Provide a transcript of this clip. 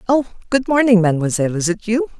Oh, good morning, mademoiselle. Is it you?